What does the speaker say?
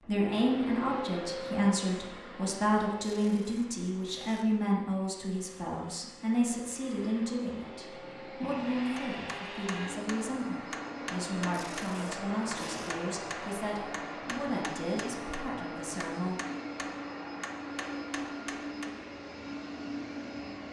Their aim and object, he answered, was that of doing the duty which every man owes to his fellows, and they succeeded in doing it. What do you think of feelings of resentment? His remark coming to the master's ears was that what I did is part of the ceremony.